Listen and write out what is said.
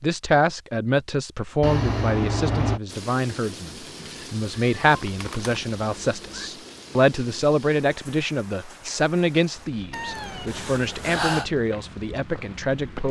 This task Admetus performed by the assistance of his divine herdsman, and was made happy in the possession of Alcestis. Led to the celebrated expedition of the 7 Against Thebes, which furnished ample materials for the epic and tragic poem